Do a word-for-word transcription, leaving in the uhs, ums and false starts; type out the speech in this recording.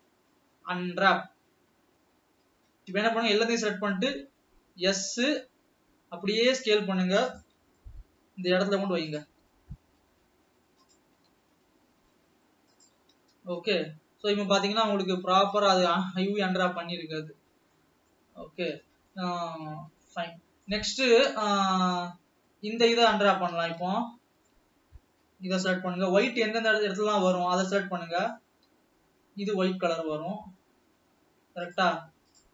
unwrap. இப்போ என்ன பண்ணுங்க, எல்லாத்தையும் செலக்ட் பண்ணிட்டு எஸ் அப்படியே ஸ்கேல் பண்ணுங்க, இந்த இடத்துல கொண்டு வைங்க. ஓகே, ஸோ இப்போ பார்த்தீங்கன்னா உங்களுக்கு ப்ராப்பராக அது UV unwrap பண்ணியிருக்காது. Okay fine. Next இந்த இதை அன்ராப் பண்ணலாம். இப்போ இதை செலக்ட் பண்ணுங்க, ஒயிட் எந்தெந்த இடத்துலலாம் வரும் அதை செலக்ட் பண்ணுங்க. இது ஒயிட் கலர் வரும் கரெக்டா.